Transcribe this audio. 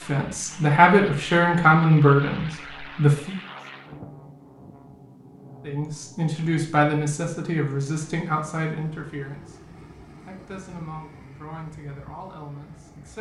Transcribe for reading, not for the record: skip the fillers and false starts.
Fence, the habit of sharing common burdens, the things introduced by the necessity of resisting outside interference. Act as an amalgam, drawing together all elements,